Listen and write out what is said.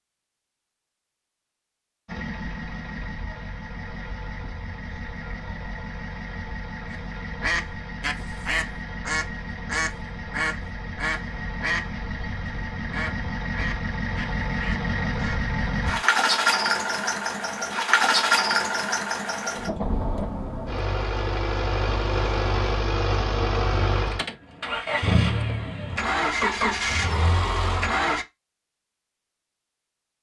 (no speech)